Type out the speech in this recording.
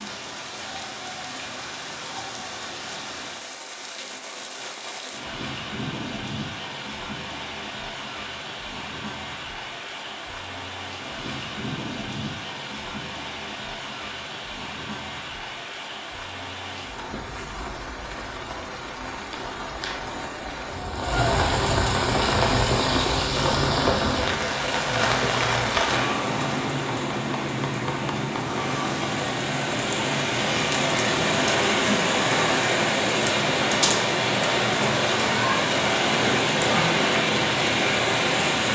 (no speech)